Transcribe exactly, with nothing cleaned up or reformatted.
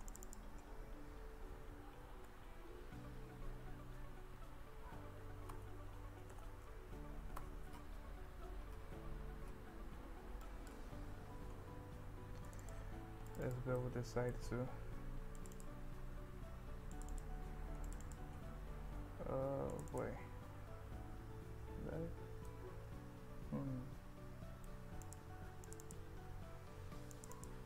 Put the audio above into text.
Let's go with this side too. Oh boy. That, hmm.